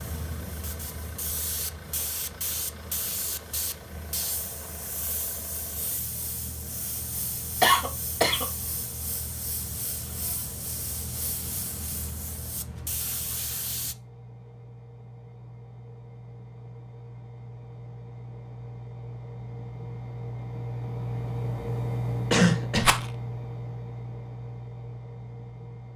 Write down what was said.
(no speech)